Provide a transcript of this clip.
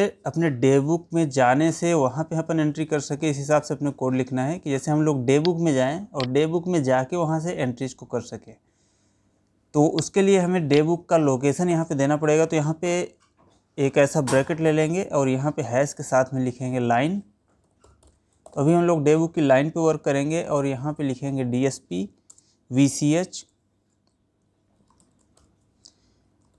अपने day book में जाने से वहाँ पे अपन एंट्री कर सके, इस हिसाब से अपने कोड लिखना है कि जैसे हम लोग डे बुक में जाएं और डे बुक में जाके वहाँ से एंट्रीज को कर सके। तो उसके लिए हमें डे बुक का लोकेशन यहाँ पे देना पड़ेगा। तो यहाँ पे एक ऐसा ब्रैकेट ले लेंगे और यहाँ पे हैश के साथ में लिखेंगे लाइन। तो अभी हम लोग डे बुक की लाइन पे वर्क करेंगे और यहाँ पे लिखेंगे DSP VCH